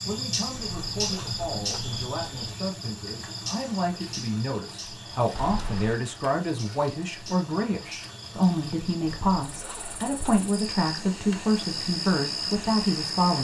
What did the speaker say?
When we come to reported falls in gelatinous substances, I'd like it to be noticed how often they are described as whitish or grayish. Only did he make pause, at a point where the tracks of two horses converged with that he was following.